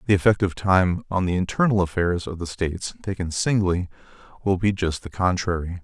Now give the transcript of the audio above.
The effective time on the internal affairs of the states, taken singly, will be just the contrary.